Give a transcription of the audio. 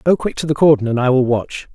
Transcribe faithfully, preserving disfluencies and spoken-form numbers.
Oh, quick to the cordon and I will watch.